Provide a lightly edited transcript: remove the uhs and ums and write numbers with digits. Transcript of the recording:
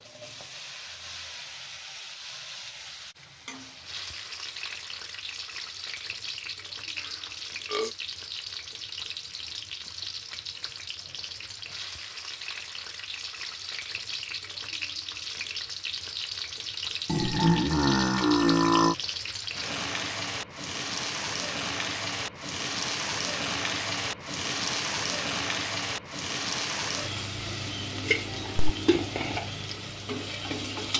(no speech)